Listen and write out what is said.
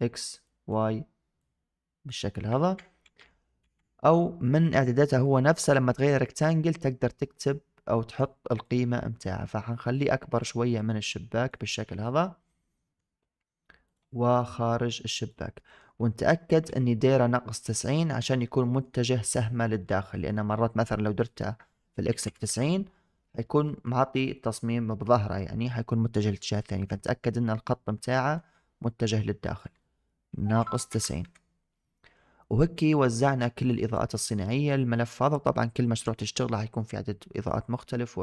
اكس واي بالشكل هذا، او من اعداداتها هو نفسه لما تغير ريكتانجل تقدر تكتب او تحط القيمة متاعها، فحنخليه اكبر شوية من الشباك بالشكل هذا وخارج الشباك، ونتأكد اني دايرة ناقص 90 عشان يكون متجه سهمة للداخل، لان مرات مثلا لو درتها في الاكس ب90 هيكون معطي التصميم بظهره، يعني هيكون متجه للاتجاه الثاني، فنتأكد ان الخط متاعه متجه للداخل ناقص 90. وهيك وزعنا كل الإضاءات الصناعية الملف هذا، وطبعا كل مشروع تشتغله هيكون في عدد إضاءات مختلف.